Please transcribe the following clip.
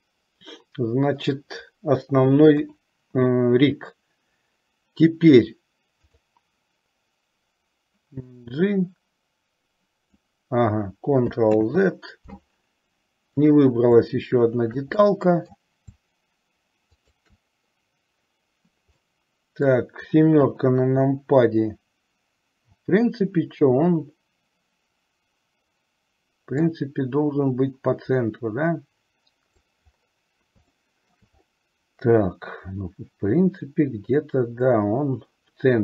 Значит, основной риг. Теперь G. Ага, Ctrl-Z. Не выбралась еще одна деталка. Так, 7 на нампаде. В принципе, что он? В принципе, должен быть по центру, да? Так, ну, в принципе, где-то, да, он в центре.